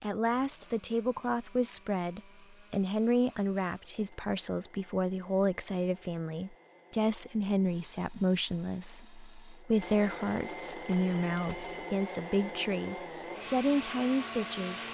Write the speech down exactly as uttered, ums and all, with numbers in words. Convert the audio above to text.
At last the tablecloth was spread, and Henry unwrapped his parcels before the whole excited family. Jess and Henry sat motionless, with their hearts in their mouths against a big tree, setting tiny stitches